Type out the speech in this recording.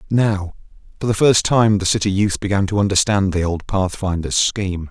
Now, for the first time, the city youth began to understand the old Pathfinder's scheme.